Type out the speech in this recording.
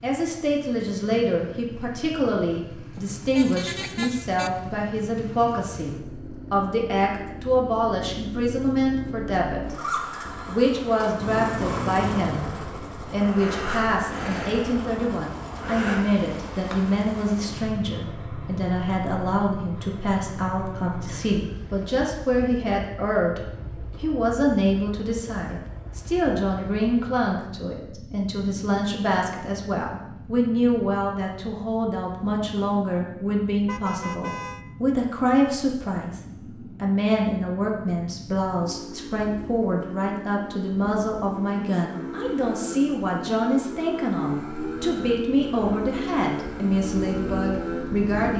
As a state legislator, he particularly distinguished himself by his advocacy of the act to abolish imprisonment for debt, which was drafted by him, and which passed in 1831. I admitted that the man was a stranger, and that I had allowed him to pass out of the city. But just where he had erred, he was unable to decide. Still Johnny Green clung to it, and to his lunch basket as well. We knew well that to hold out much longer would be impossible. With a cry of surprise, a man in a workman's blouse sprang forward right up to the muzzle of my gun. "I don't see what Johnny's thinking of, to beat me over the head." Miss Ladybug, regarding